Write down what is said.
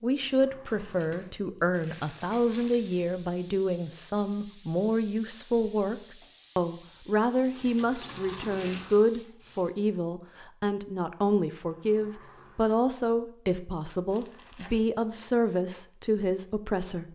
We should prefer to earn 1,000 a year by doing some more useful work. Oh, rather he must return good for evil, and not only forgive, but also, if possible, be of service to his oppressor.